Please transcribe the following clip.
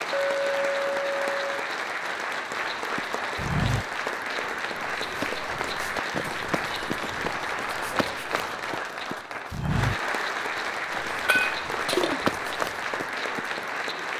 (no speech)